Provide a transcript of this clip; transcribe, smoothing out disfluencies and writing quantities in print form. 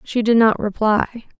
She did not reply.